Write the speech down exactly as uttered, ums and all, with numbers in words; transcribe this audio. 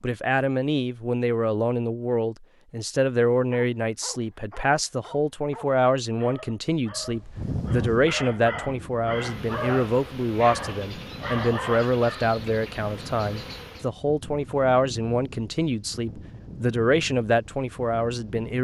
But if Adam and Eve, when they were alone in the world, instead of their ordinary night's sleep, had passed the whole twenty-four hours in one continued sleep, the duration of that twenty-four hours had been irrevocably lost to them, and been forever left out of their account of time. The whole twenty-four hours in one continued sleep, the duration of that twenty-four hours had been irrevocably